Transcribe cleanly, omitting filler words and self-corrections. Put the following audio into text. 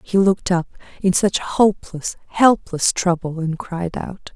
He looked up in such hopeless, helpless trouble and cried out,